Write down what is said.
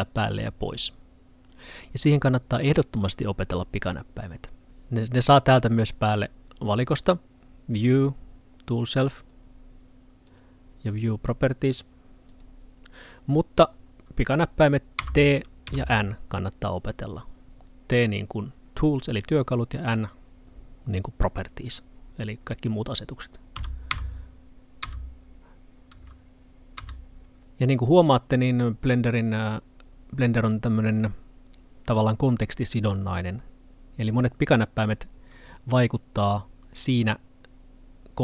näppäillä päälle ja pois. Ja siihen kannattaa ehdottomasti opetella pikanäppäimet. Ne saa täältä myös päälle valikosta, View, Tool Shelf ja View Properties. Mutta pikanäppäimet T ja N kannattaa opetella. T niin kuin Tools eli työkalut ja N niin kuin Properties eli kaikki muut asetukset. Ja niin kuin huomaatte, niin Blender on tämmöinen tavallaan kontekstisidonnainen. Eli monet pikanäppäimet vaikuttaa siinä